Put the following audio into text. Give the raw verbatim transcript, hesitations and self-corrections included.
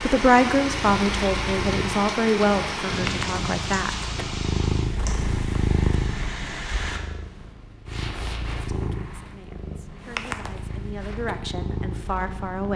But the bridegroom's father told her that it was all very well for her to talk like that. Turn his eyes in the other direction and far, far away.